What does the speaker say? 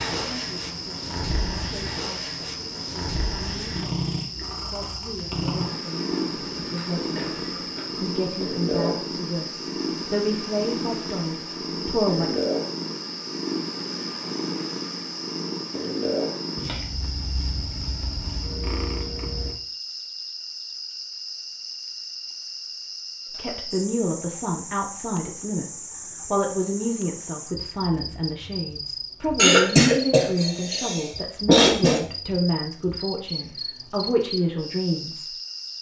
Certo, ma aspetta, what's the appropriate position? To get you back to the replay button. Forward. Kept the mule of the sun outside its limits, while it was amusing itself with silence and the shades. Probably using its brooms and shovels that smelled weird to a man's good fortune, of which he little dreams.